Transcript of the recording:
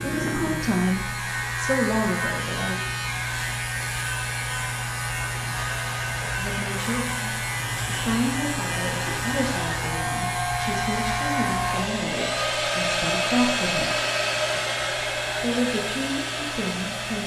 It was a cool time. So long ago that I have no choice. Finding her father at the other side of the room, she snatched her knife from the blade and started back for him. There was a key thing